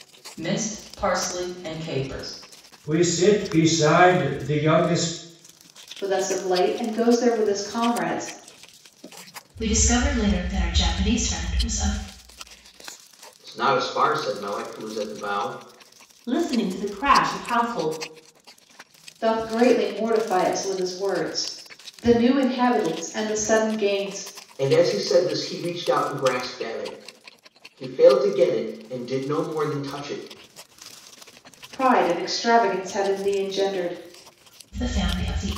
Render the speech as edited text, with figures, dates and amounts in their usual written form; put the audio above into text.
minced parsley, and capers. We sit beside the youngest with us of late and goes there with his comrades. We discovered later that our Japanese friend was up. It's not as far, said Melick, who was at the bow, listening to the crash of households. Doth greatly mortify us with his words, the new inhabitants and the sudden gains. And as he said this, he reached out and grasped at it. He failed to get it and did no more than touch it. Pride and extravagance have in thee engendered the family of the